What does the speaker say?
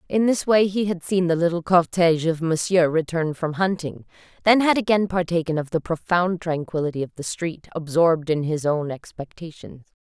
In this way he had seen the little cortege of Monsieur return from hunting, then had again partaken of the profound tranquillity of the street, absorbed in his own expectations.